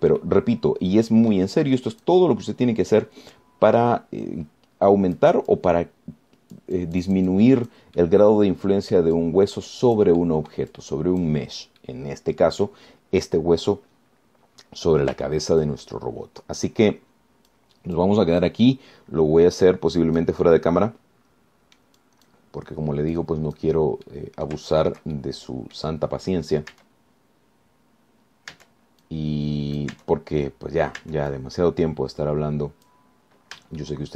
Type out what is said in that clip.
Pero repito, y es muy en serio, esto es todo lo que usted tiene que hacer para aumentar o para disminuir el grado de influencia de un hueso sobre un objeto, sobre un mesh. En este caso, este hueso sobre la cabeza de nuestro robot. Así que nos vamos a quedar aquí. Lo voy a hacer posiblemente fuera de cámara, porque como le digo, pues no quiero abusar de su santa paciencia. Y porque pues ya demasiado tiempo de estar hablando. Yo sé que usted